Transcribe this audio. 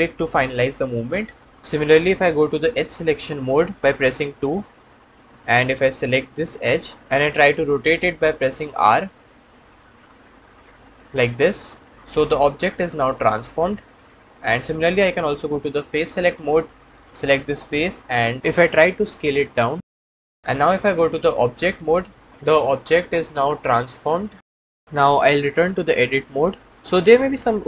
click to finalize the movement. Similarly, if I go to the edge selection mode by pressing 2, and if I select this edge and I try to rotate it by pressing R like this, so the object is now transformed. And similarly, I can also go to the face select mode, select this face, and if I try to scale it down, and now if I go to the object mode, the object is now transformed. Now I'll return to the edit mode. So there may be some